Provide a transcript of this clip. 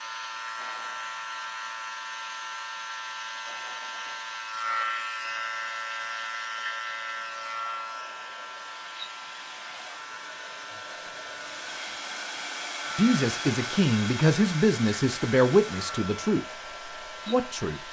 Jesus is a king because his business is to bear witness to the truth. What truth?